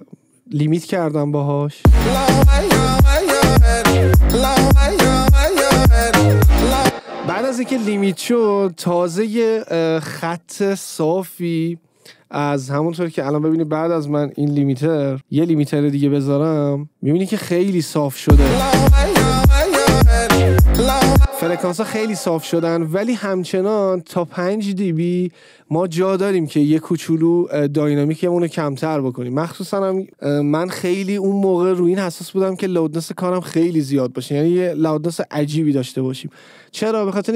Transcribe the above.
لیمیت کردم باهاش. بعد از اینکه لیمیت شد تازه یه خط صافی از همونطور که الان ببینید بعد از من این لیمیتر یه لیمیتر دیگه بذارم میبینی که خیلی صاف شده، فرکانس ها خیلی صاف شدن، ولی همچنان تا 5 dB ما جا داریم که یه کوچولو داینامیکمون رو کمتر بکنیم. مخصوصا من خیلی اون موقع روی این حساس بودم که لاودنس کارم خیلی زیاد باشه، یعنی یه لاودنس عجیبی داشته باشیم. چرا؟ به خاطر